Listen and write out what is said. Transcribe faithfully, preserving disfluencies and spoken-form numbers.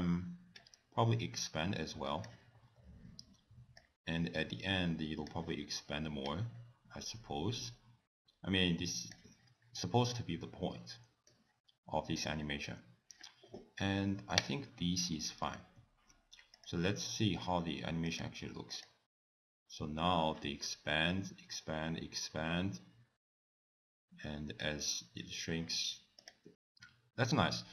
um, probably expand as well. And at the end, it'll probably expand more, I suppose. I mean, this is supposed to be the point of this animation. And I think this is fine. So let's see how the animation actually looks. So now they expand, expand, expand, and as it shrinks, that's nice.